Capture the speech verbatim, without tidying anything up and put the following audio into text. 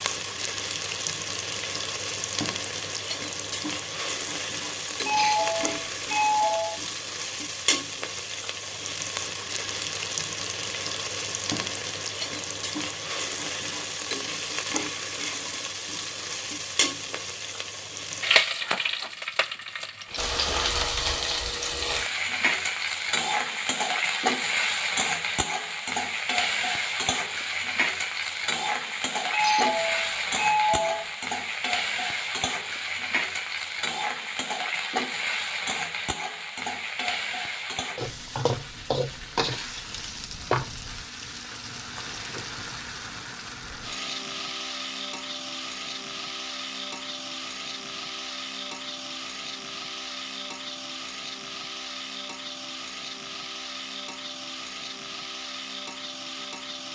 (no speech)